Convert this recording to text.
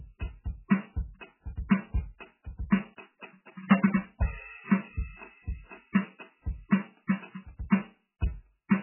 (no speech)